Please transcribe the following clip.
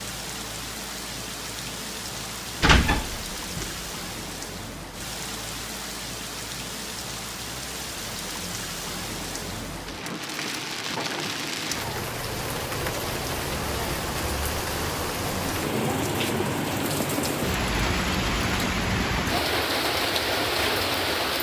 (no speech)